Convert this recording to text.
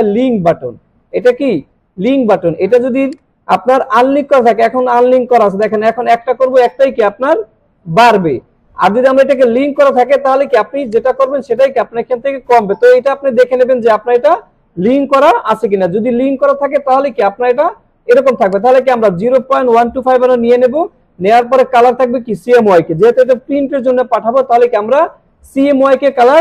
Link button, এটা কি link button. এটা যদি আপনার আনলিংক করা থাকে, এখন আনলিংক করা আছে দেখেন, এখন একটা করব একটাই কি আপনার বাড়বে। আর যদি আমরা এটাকে লিংক করা থাকে তাহলে কি আপনি যেটা করবেন সেটাই কি আপনার এখান থেকে কমবে। তো এটা আপনি দেখে নেবেন যে আপনার এটা লিংক করা আছে কিনা। যদি লিংক করা থাকে তাহলে কি আপনার এটা এরকম থাকবে। তাহলে কি আমরা 0.125 নিয়ে নেব, নেওয়ার পরে কালার থাকবে কি CMYK। যেহেতু এটা প্রিন্টের জন্য পাঠাবো তাহলে কি আমরা CMYK কালার